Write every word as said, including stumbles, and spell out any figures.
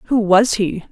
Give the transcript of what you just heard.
Who was he?